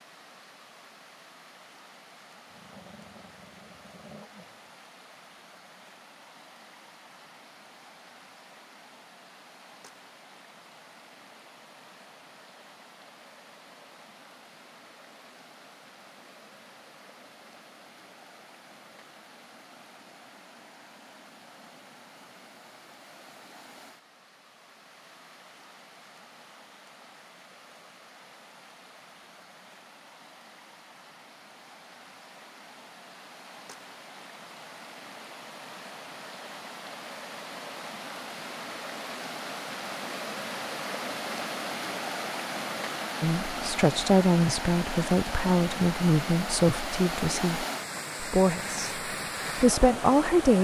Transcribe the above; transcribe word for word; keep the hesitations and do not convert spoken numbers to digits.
Stretched out on the spread without power to make a movement, so fatigued was he. Borges, who spent all her days